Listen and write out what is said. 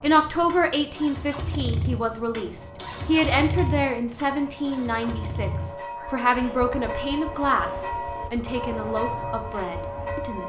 In October 1815, he was released. He had entered there in 1796 for having broken a pane of glass and taken a loaf of bread.